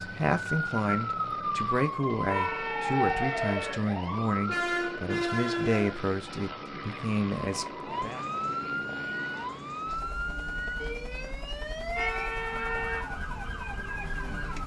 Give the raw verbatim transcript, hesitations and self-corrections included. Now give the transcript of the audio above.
half inclined to break away two or three times during the morning, but as midday approached, it became as bad.